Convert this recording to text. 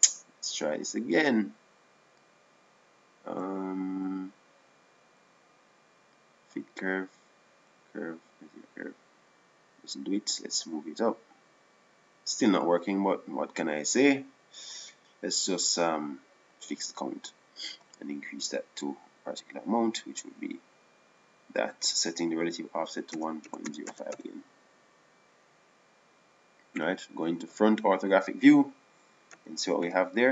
Let's try this again. Fit curve, doesn't do it. Let's move it up. Still not working, but what can I say? Let's just fix the count and increase that to a particular amount, which would be that, setting the relative offset to 1.05 again. Right, going to front orthographic view and see what we have there.